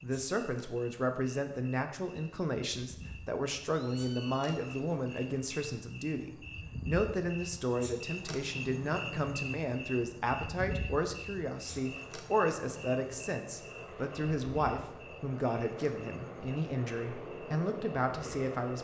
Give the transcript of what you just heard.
The serpent's words represent the natural inclinations that were struggling in the mind of the woman against her sense of duty. Note that in this story the temptation did not come to man through his appetite or his curiosity or his aesthetic sense, but through his wife, whom God had given him. Any injury, and looked about to see if I was